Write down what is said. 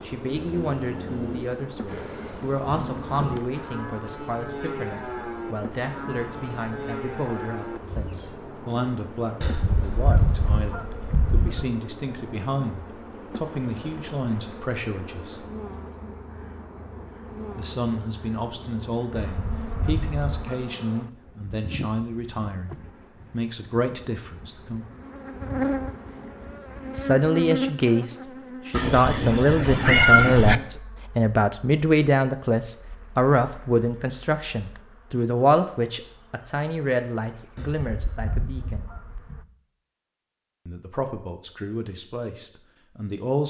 She vaguely wondered who the others were, who were also calmly waiting for the Scarlet Pimpernel, while death lurked behind every boulder of the cliffs. The land of black but white island could be seen distinctly behind them, topping the huge lines of pressure ridges. The sun has been obstinate all day, peeping out occasionally and then shyly retiring. It makes a great difference to come. Suddenly, as she gazed, she saw at some little distance on her left, and about midway down the cliffs, a rough wooden construction, through the wall of which a tiny red light glimmered like a beacon. That the proper boat's crew were displaced, and the oars